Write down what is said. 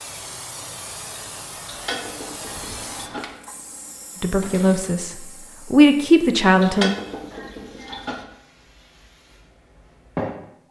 Tuberculosis. We'd keep the child until